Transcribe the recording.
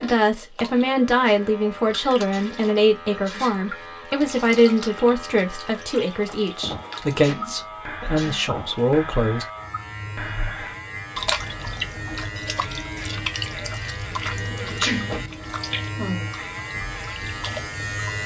Thus, if a man died leaving 4 children and an 8-acre farm, it was divided into 4 strips of 2 acres each. The gates and the shops were all closed.